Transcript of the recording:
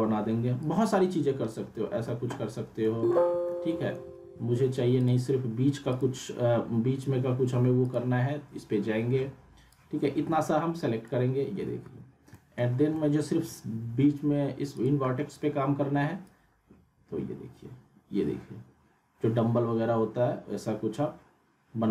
बना देंगे। बहुत सारी चीज़ें कर सकते हो, ऐसा कुछ कर सकते हो, ठीक है। मुझे चाहिए नहीं सिर्फ बीच का कुछ, बीच में का कुछ हमें वो करना है, इस पे जाएंगे, ठीक है। इतना सा हम सेलेक्ट करेंगे, ये देखिए। एंड देन मुझे सिर्फ बीच में इस इन वर्टेक्स पे काम करना है, तो ये देखिए जो डंबल वगैरह होता है वैसा कुछ आप